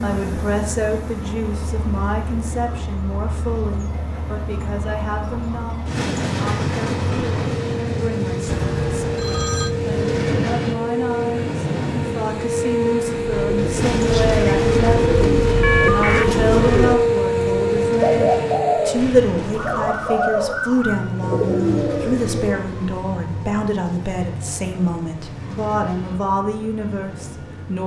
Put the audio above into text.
I would press out the juice of my conception more fully, but because I have them not without fear, bring myself to see. I lifted up mine eyes, and thought to see Lucifer in the same way I had left him, and I beheld him upward, bold as lead. 2 little white-clad figures flew down the long room, through the spare room door, and bounded on the bed at the same moment. Bottom of all the universe,